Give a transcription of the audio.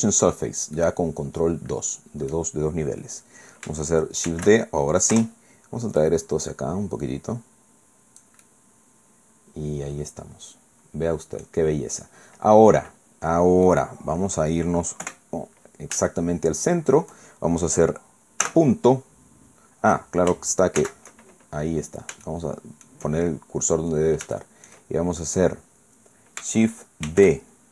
Surface, ya con control 2, de dos niveles. Vamos a hacer Shift D, ahora sí. Vamos a traer esto hacia acá un poquitito. Y ahí estamos. Vea usted, qué belleza. Ahora, vamos a irnos exactamente al centro. Vamos a hacer punto. Claro que está que ahí está. Vamos a poner el cursor donde debe estar. Y vamos a hacer Shift D.